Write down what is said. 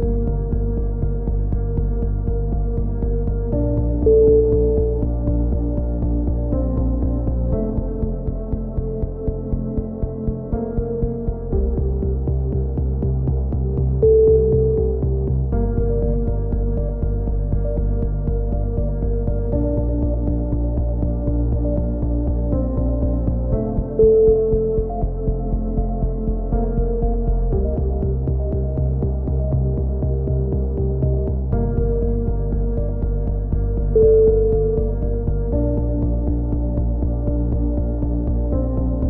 (no speech)